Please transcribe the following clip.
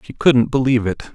He couldn't believe it.